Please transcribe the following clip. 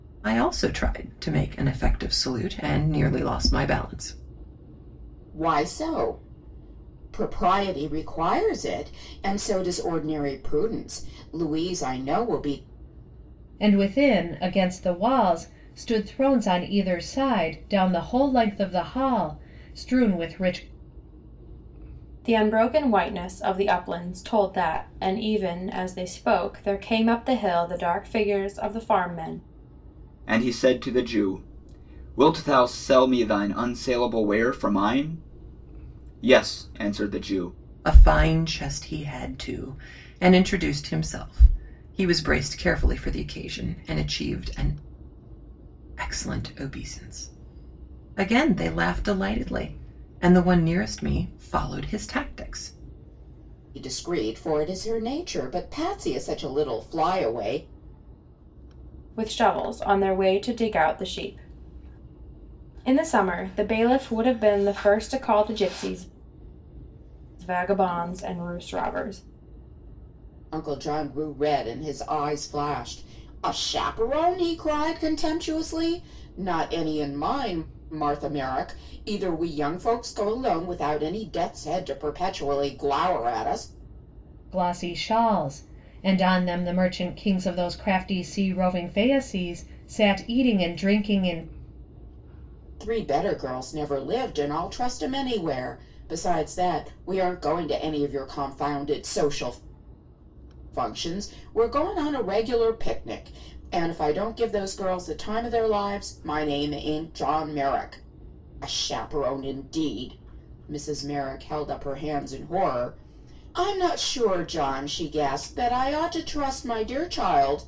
I also tried to make an effective salute and nearly lost my balance. Why so? Propriety requires it, and so does ordinary prudence. Louise, I know, will be... And within, against the walls, stood thrones on either side, down the whole length of the hall, strewn with rich... The unbroken whiteness of the uplands told that, and even as they spoke, there came up the hill the dark figures of the farm men. And he said to the Jew, Wilt thou sell me thine unsaleable ware for mine? Yes, answered the Jew. A fine chest he had, too, and introduced himself. He was braced carefully for the occasion, and achieved an excellent obeisance. Again they laughed delightedly, and the one nearest me followed his tactics. Discreet, for it is her nature, but Patsy is such a little flyaway. With shovels on their way to dig out the sheep. In the summer, the bailiff would have been the first to call the gypsies vagabonds and roost robbers. Uncle John grew red and his eyes flashed. A chaperone, he cried contemptuously. Not any in mine, Martha Merrick. Either we young folks go alone without any death's head to perpetually glower at us. Glossy shawls, and on them the merchant kings of those crafty sea-roving Pharisees sat eating and drinking in... 3 better girls never lived, and I'll trust 'em anywhere. Besides that, we aren't going to any of your confounded social functions. We're going on a regular picnic, and if I don't give those girls the time of their lives, my name ain't John Merrick. A chaperone indeed. Mrs. Merrick held up her hands in horror. I'm not sure, John, she gasped, that I ought to trust my dear child